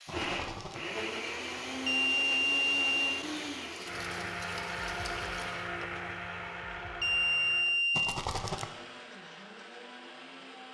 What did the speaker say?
(no speech)